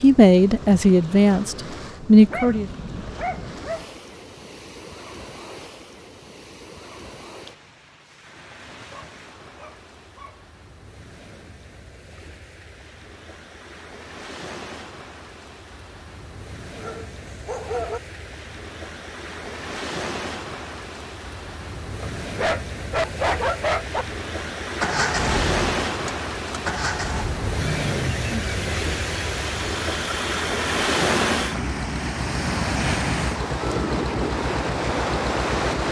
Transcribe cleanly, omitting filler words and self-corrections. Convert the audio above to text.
He made, as he advanced, many courteous